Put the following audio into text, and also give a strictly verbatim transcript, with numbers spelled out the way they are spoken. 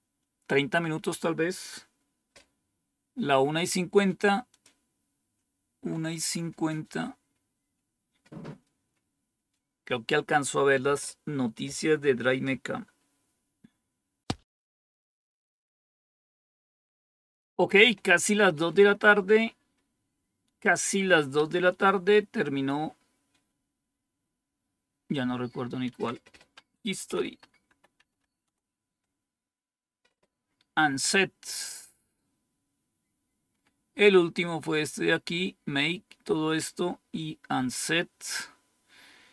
treinta minutos tal vez. La una y cincuenta. una y cincuenta. Creo que alcanzó a ver las noticias de Drive Mecha. Ok, casi las dos de la tarde. Casi las dos de la tarde. Terminó. Ya no recuerdo ni cuál. History. And set. El último fue este de aquí. Make todo esto. Y unset.